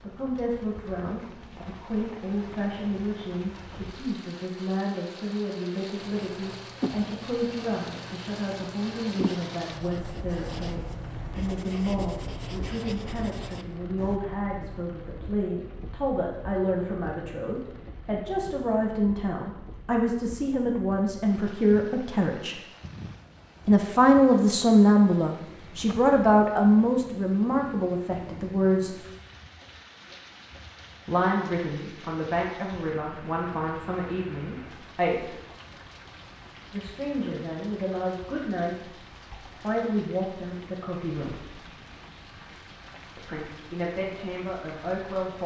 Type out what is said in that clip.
The contest looked round at a quaint, old-fashioned little machine which seized as if land and city had been let at liberty, and she closed her eyes to shut out the haunting vision of that West Fair play, amid the mob, which written panic-stricken when the old hag spoke of the plague. Talbot, I learned from my betrothed, had just arrived in town. I was to see him at once and procure a carriage. In the final of the Somnambula, she brought about a most remarkable effect at the words, "Lines written on the bank of a river one fine summer evening, 8." The stranger then, with a loud "good night," quietly walked out the coffee room. Prince, in a bedchamber of Oakwell